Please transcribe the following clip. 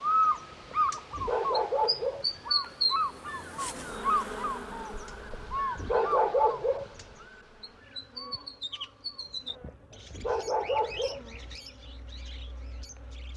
(no speech)